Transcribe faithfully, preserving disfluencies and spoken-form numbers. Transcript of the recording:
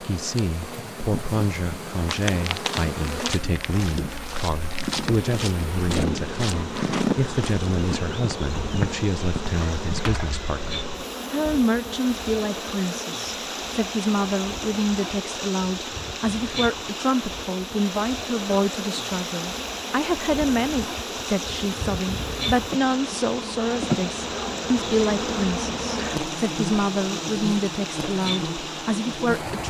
P C. Pour prendre congé, that is, to take leave, card, to a gentleman who remains at home, if the gentleman is her husband, and if she has left town with his business partner. Her merchants be like princes, said his mother, reading the text aloud, as if it were a trumpet call to invite her boy to the struggle. I have had a many, said she, sobbing, but none so sore as this. Be like princes, said his mother, reading the text aloud, as if it were a